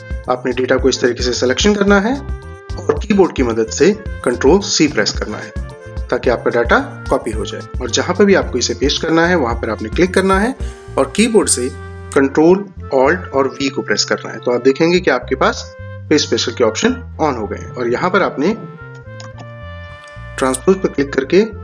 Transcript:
आपने डेटा को इस तरीके से सिलेक्शन करना है और कीबोर्ड की मदद से Ctrl+C प्रेस करना है ताकि आपका डाटा कॉपी हो जाए। और जहां पर भी आपको इसे पेस्ट करना है वहां पर आपने क्लिक करना है और कीबोर्ड से Ctrl, Alt और V को प्रेस करना है। तो आप देखेंगे कि आपके पास पेस्ट स्पेशल के ऑप्शन ऑन हो गए और यहाँ पर आपने ट्रांसपोज पर क्लिक करके